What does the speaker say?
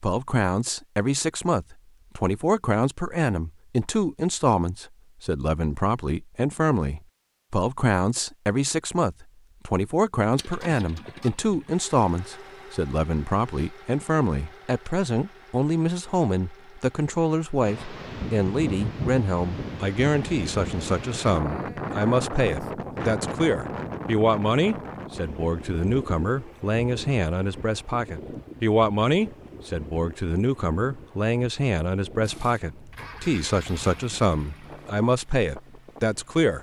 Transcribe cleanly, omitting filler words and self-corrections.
12 crowns every 6 months, 24 crowns per annum, in 2 installments, said Levin promptly and firmly. 12 crowns every 6 months, 24 crowns per annum, in 2 installments, said Levin promptly and firmly. At present, only Mrs. Homan, the controller's wife, and Lady Rehnhjelm. I guarantee such and such a sum. I must pay it. That's clear. You want money? Said Borg to the newcomer, laying his hand on his breast pocket. You want money? Said Borg to the newcomer, laying his hand on his breast pocket. Such and such a sum. I must pay it. That's clear.